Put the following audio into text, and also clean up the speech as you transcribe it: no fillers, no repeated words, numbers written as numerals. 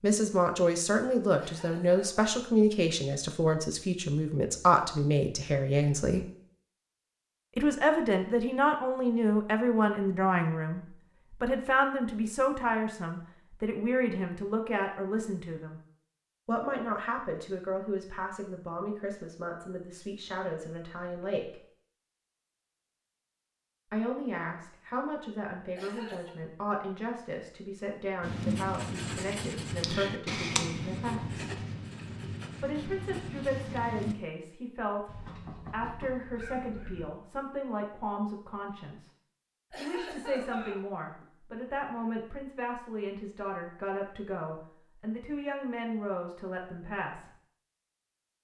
Mrs. Mountjoy certainly looked as though no special communication as to Florence's future movements ought to be made to Harry Annesley. It was evident that he not only knew everyone in the drawing-room, but had found them to be so tiresome that it wearied him to look at or listen to them. What might not happen to a girl who was passing the balmy Christmas months amid the sweet shadows of an Italian lake? I only ask, how much of that unfavorable judgment ought in justice to be set down to the fallacies connected with an imperfect appreciation of facts? But in Princess Drubetskaya's case, he felt, after her second appeal, something like qualms of conscience. He wished to say something more, but at that moment Prince Vasily and his daughter got up to go, and the two young men rose to let them pass.